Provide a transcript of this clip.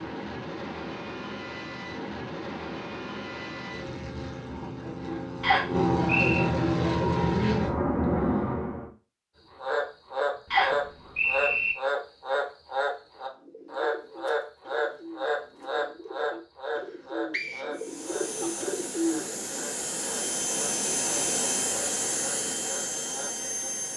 (no speech)